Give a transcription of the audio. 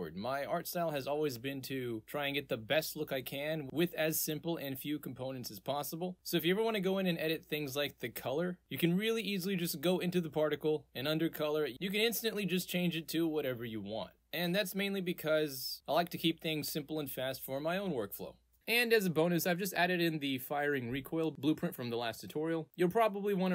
My art style has always been to try and get the best look I can with as simple and few components as possible. So if you ever want to go in and edit things like the color, you can really easily just go into the particle and under color, you can instantly just change it to whatever you want. And that's mainly because I like to keep things simple and fast for my own workflow. And as a bonus, I've just added in the firing recoil blueprint from the last tutorial. You'll probably want to